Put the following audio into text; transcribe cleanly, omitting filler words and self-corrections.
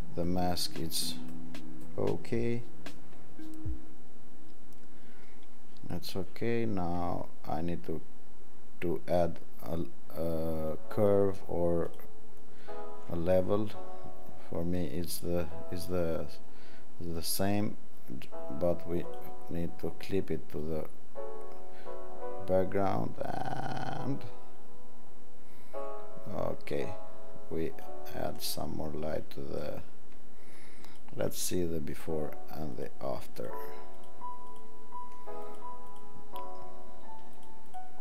the mask is okay. That's okay. Now I need to add a curve or a level. For me it's the same, but we need to clip it to the background, and okay, we add some more light to the, let's see the before and the after.